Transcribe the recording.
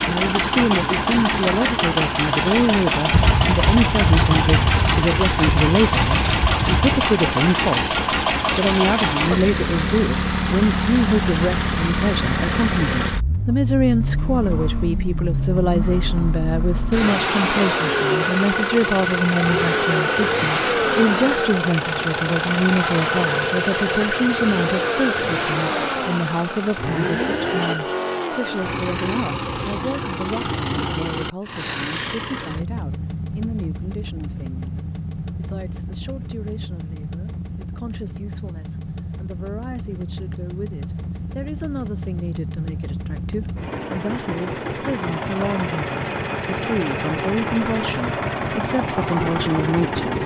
I would seem that the same theological working of the very labour, under any circumstances, is a blessing to the labourer, is hypocritical and false. But on the other hand, labour is good, when true hope of rest and pleasure accompany it. The misery and squalor which we people of civilization bear with so much complacency as a necessary part of the manufacturing system is just as necessary to the community of life as a proportionate amount of fruit picking in the house of a private rich man. Socialists are at an ask, how work of the rough more repulsive things could be carried out in the new condition of things. Besides the short duration of labour, its conscious usefulness, and the variety which should go with it, there is another thing needed to make it attractive, and that is pleasant alarm tables, free from all compulsion, except the compulsion of nature.